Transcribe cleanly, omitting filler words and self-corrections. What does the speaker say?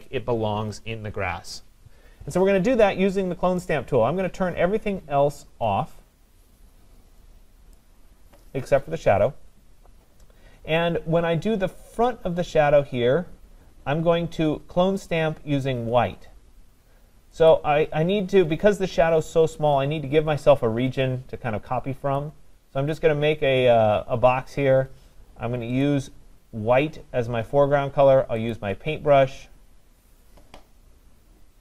it belongs in the grass. And so we're going to do that using the clone stamp tool. I'm going to turn everything else off except for the shadow. And when I do the front of the shadow here, I'm going to clone stamp using white. So I need to, because the shadow is so small, I need to give myself a region to kind of copy from. So I'm just going to make a box here. I'm going to use white as my foreground color. I'll use my paintbrush.